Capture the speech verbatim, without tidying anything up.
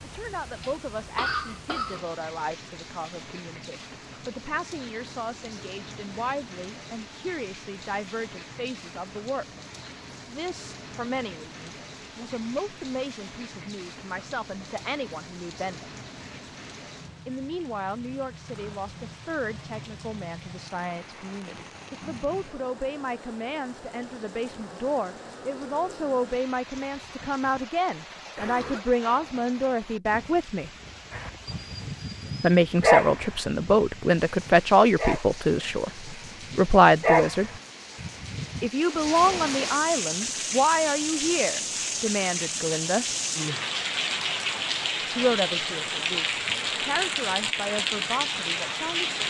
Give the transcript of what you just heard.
It turned out that both of us actually did devote our lives to the cause of community, but the passing years saw us engaged in widely and curiously divergent phases of the work. This, for many reasons, was a most amazing piece of news to myself and to anyone who knew Bending. In the meanwhile, New York City lost a third technical man to the science community. If the boat would obey my commands to enter the basement door, it would also obey my commands to come out again, and I could bring Ozma and Dorothy back with me. By making several trips in the boat, Glinda could fetch all your people to the shore, replied the wizard. If you belong on the island, why are you here? Demanded Glinda. She wrote every two of the week, characterized by a verbosity that sounded